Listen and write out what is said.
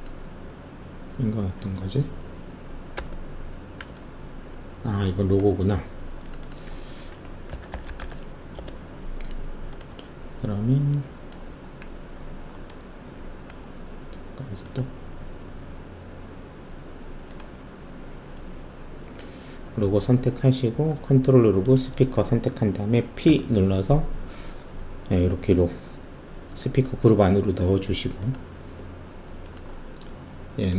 이건 어떤 거지? 아, 이거 로고구나. 그러면 스톱. 로고 선택하시고 컨트롤 누르고 스피커 선택한 다음에 P 눌러서 이렇게로 스피커 그룹 안으로 넣어 주시고,